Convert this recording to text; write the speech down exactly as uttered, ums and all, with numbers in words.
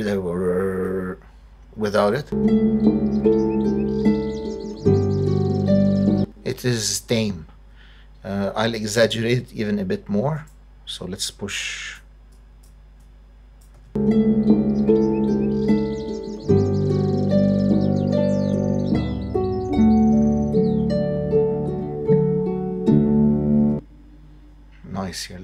without it. It is tame. Uh, I'll exaggerate even a bit more. So let's push. Nice here.